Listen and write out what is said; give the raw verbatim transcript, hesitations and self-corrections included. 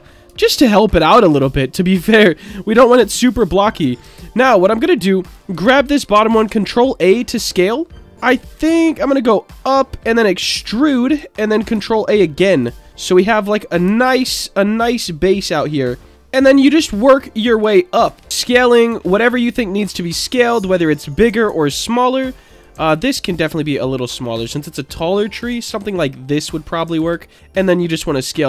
just to help it out a little bit, to be fair. We don't want it super blocky. Now, what I'm going to do, grab this bottom one, Control A to scale. I think I'm going to go up and then extrude and then Control A again. So we have like a nice, a nice base out here. And then you just work your way up, scaling whatever you think needs to be scaled, whether it's bigger or smaller. Uh, this can definitely be a little smaller since it's a taller tree. Something like this would probably work. And then you just want to scale